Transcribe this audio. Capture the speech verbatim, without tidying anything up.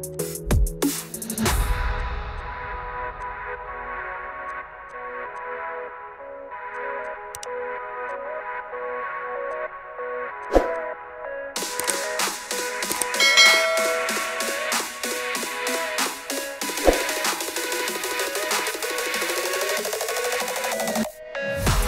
(no speech)